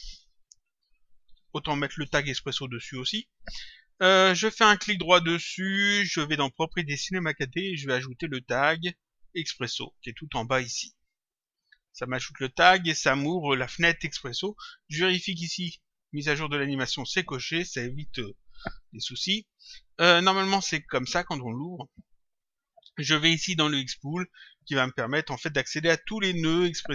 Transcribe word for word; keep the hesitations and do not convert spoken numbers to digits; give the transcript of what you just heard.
Autant mettre le tag Espresso dessus aussi. Euh, je fais un clic droit dessus, je vais dans Propriétés Cinema quatre D et je vais ajouter le tag Espresso, qui est tout en bas ici. Ça m'ajoute le tag et ça m'ouvre la fenêtre Espresso. Je vérifie qu'ici, mise à jour de l'animation, c'est coché, ça évite euh, les soucis. Euh, normalement, c'est comme ça quand on l'ouvre. Je vais ici dans le Xpool, qui va me permettre en fait d'accéder à tous les nœuds Expresso.